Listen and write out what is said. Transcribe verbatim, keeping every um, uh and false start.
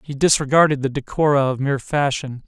He disregarded the decora of mere fashion.